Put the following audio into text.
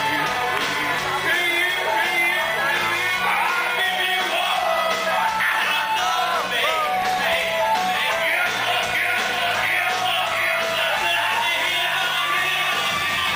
(no speech)